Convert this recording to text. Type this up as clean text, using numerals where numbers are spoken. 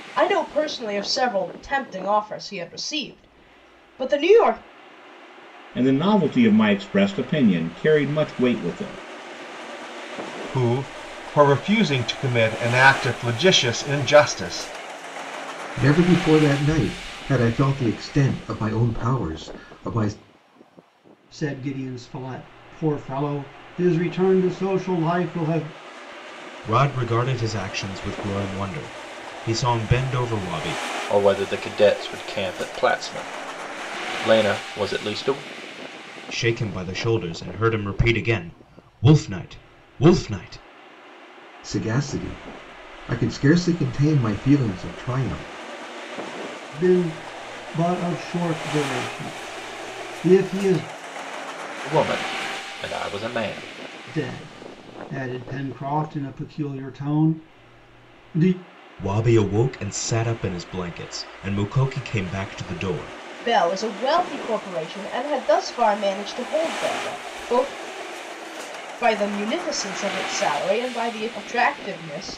I know personally of several tempting offers he had received, but the New York... And the novelty of my expressed opinion carried much weight with him. Who, for refusing to commit an act of flagitious injustice. Never before that night had I felt the extent of my own powers, of my... Said Gideon Spilett. Poor fellow, his return to social life will have... Rod regarded his actions with growing wonder. He saw him bend over Wabi. Or whether the cadets would camp at Plattsmouth. Lena was at least a... Shake him by the shoulders and heard him repeat again, Wolf Night! Wolf Night! Sagacity. I could scarcely contain my feelings of triumph. Been but of short duration. If he is a woman, and I was a man. Dead, added Pencroft in a peculiar tone. Wabi awoke and sat up in his blankets, and Mukoki came back to the door. Bell is a wealthy corporation and had thus far managed to hold Bella, both by the munificence of its salary and by the attractiveness